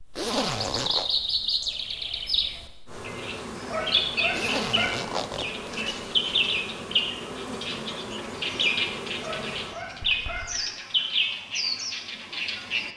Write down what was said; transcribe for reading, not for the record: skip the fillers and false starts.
(no speech)